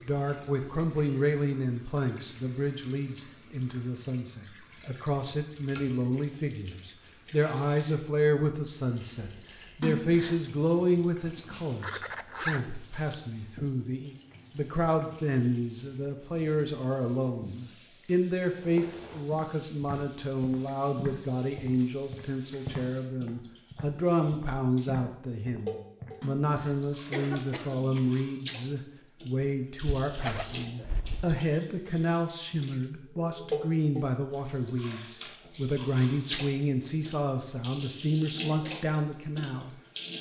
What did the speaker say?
Dark, with crumbling railing and planks, the bridge leads into the sunset. Across it many lonely figures, their eyes aflare with the sunset, their faces glowing with its color, tramp past me through the ink. The crowd thins, the players are alone. In their faith's raucous monotone, loud with gaudy angels, tinsel cherubim, a drum pounds out the hymn. Monotonously the solemn reeds wave to our passing. Ahead the canal shimmered, washed green by the water weeds. With a grinding swing and seesaw of sound, the steamer slunk down the canal.